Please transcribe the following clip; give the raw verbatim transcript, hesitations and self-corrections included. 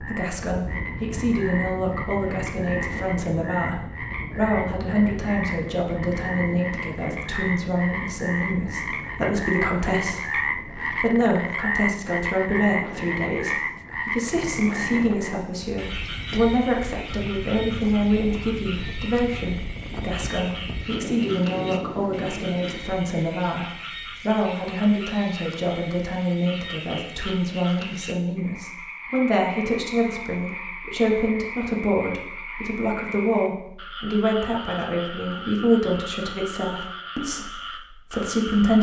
The Gascon, he exceeded in ill luck all the Gasconades of France and Navarre. Raoul had a hundred times heard Job and D'Artagnan named together as the twins Romulus and Remus. That must be the Comtesse. But no, the Comtesse has gone to Epinay for three days. You persist in deceiving yourself, monsieur. I will never accept of you the only thing I am willing to give you, devotion. The Gascon, he exceeded in ill luck all the Gasconades of France and Navarre. Raoul had a hundred times heard Job and D'Artagnan named together as the twins Romulus and Remus. When there, he touched another spring, which opened, not a board, but a block of the wall, and he went out by that opening, leaving the door to shut of itself. "Psst!" said the superintendent.